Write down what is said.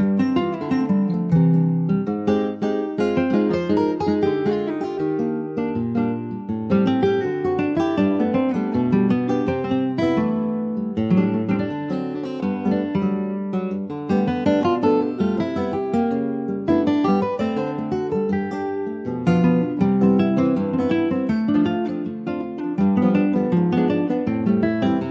(no speech)